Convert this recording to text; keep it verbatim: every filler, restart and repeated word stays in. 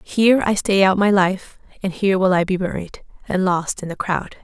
Here I stay out my life, and here will I be buried, and lost in the crowd.